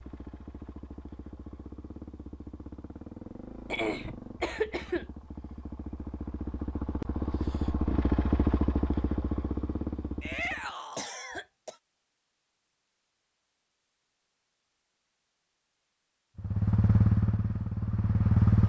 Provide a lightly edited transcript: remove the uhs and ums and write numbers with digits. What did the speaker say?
(no speech)